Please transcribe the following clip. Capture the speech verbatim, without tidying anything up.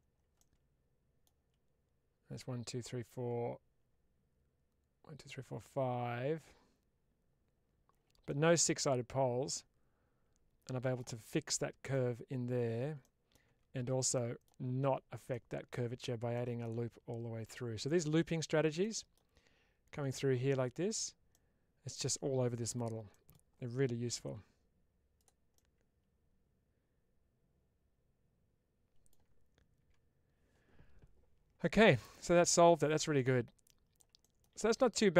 That's one, two, three, four. One, two, three, four, five. But no six-sided poles. And I'll be able to fix that curve in there and also not affect that curvature by adding a loop all the way through. So these looping strategies coming through here like this, it's just all over this model. They're really useful. Okay, so that solved it. That's really good. So that's not too bad.